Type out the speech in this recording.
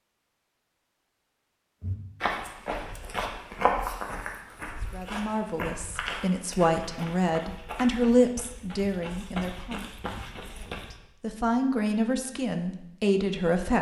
It's rather marvelous in its white and red, and her lips daring in their pomp. The fine grain of her skin aided her effect.